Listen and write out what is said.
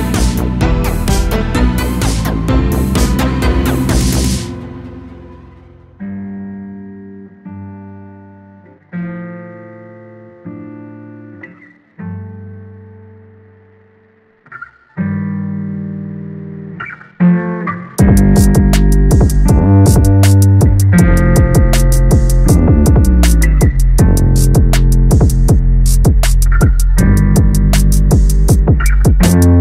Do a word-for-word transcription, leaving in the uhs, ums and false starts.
(no speech)